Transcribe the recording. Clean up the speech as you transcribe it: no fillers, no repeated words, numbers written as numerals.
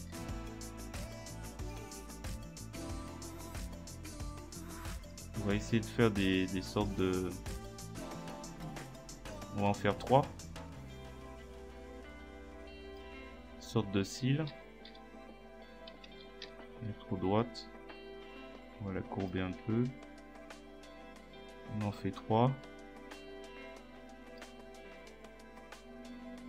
On va essayer de faire des sortes de... On va en faire 3. Sorte de cils. Trop droite. On va la courber un peu. On en fait 3.